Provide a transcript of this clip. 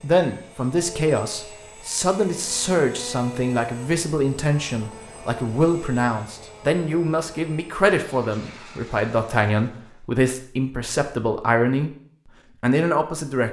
Then, from this chaos, suddenly surged something like a visible intention, like a will pronounced. "Then you must give me credit for them," replied D'Artagnan, with his imperceptible irony. And in an opposite direction,